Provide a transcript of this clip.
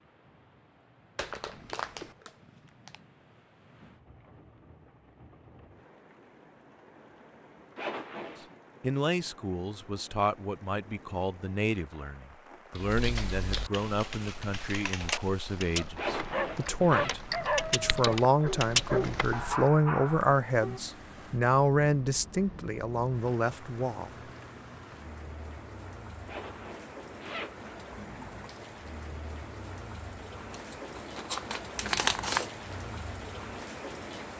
In lay schools was taught what might be called the native learning, the learning that had grown up in the country in the course of ages. The torrent, which for a long time could be heard flowing over our heads, now ran distinctly along the left wall.